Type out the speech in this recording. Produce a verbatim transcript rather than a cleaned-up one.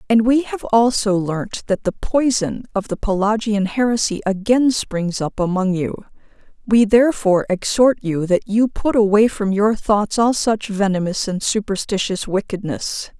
And we have also learnt that the poison of the Pelagian heresy again springs up among you. We therefore exhort you that you put away from your thoughts all such venomous and superstitious wickedness.